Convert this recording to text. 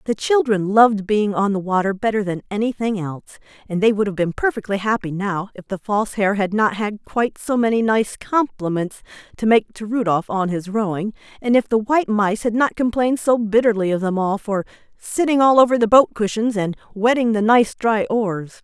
The children loved being on the water better than anything else, and they would have been perfectly happy now if the false hare had not had quite so many nice compliments to make to Rudolph on his rowing, and if the white mice had not complained so bitterly of them all for sitting all over the boat cushions and wetting the nice dry oars.